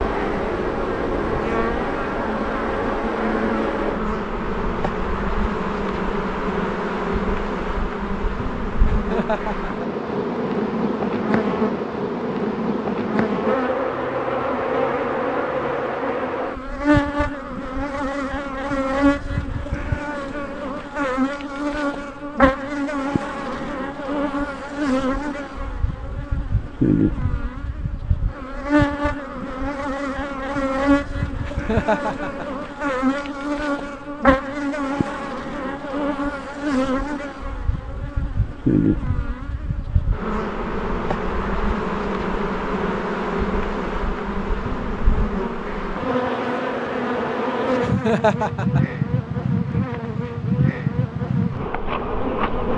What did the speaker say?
(no speech)